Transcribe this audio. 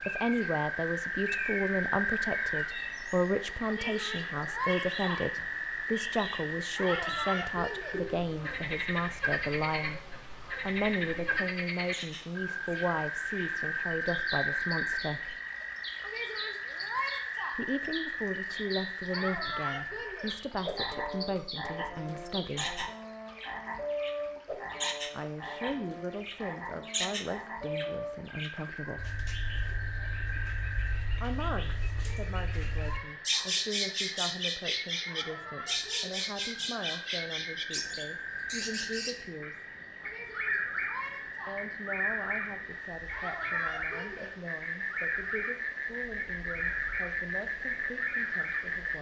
If anywhere there was a beautiful woman unprotected, or a rich plantation house ill-defended, this jackal was sure to scent out the game for his master the lion, and many were the comely maidens and youthful wives seized and carried off by this monster. The evening before the two left for the north again, Mr. Bassett took them both into his own study. "I assure you little sins are far less dangerous and uncomfortable." "Armand," said Marguerite brightly, as soon as she saw him approaching from the distance, and a happy smile shone on her sweet face, even through the tears. "And now I have the satisfaction, Armand, of knowing that the biggest fool in England has the most complete contempt for his wife.